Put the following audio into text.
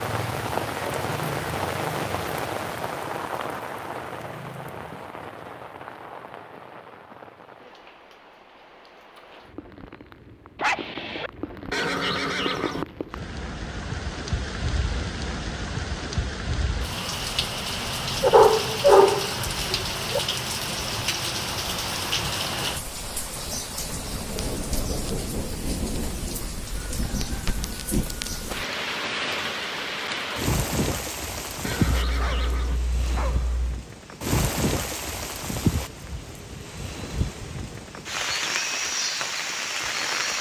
(no speech)